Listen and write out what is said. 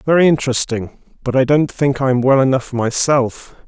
Very interesting, but I don't think I'm well enough myself.